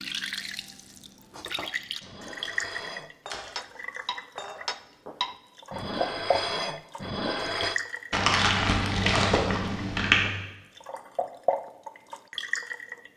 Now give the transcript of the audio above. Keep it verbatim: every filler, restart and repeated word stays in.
(no speech)